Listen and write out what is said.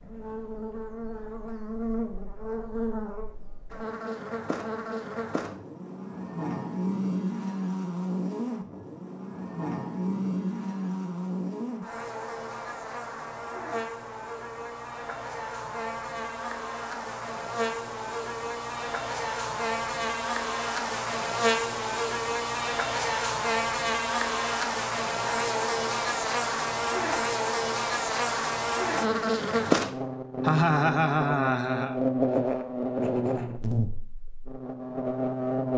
(no speech)